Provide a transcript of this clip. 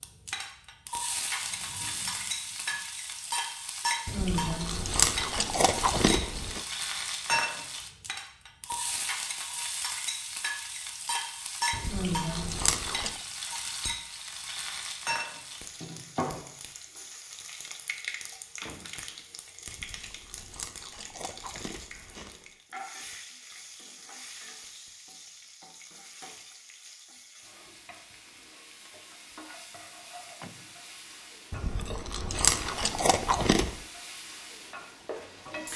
(no speech)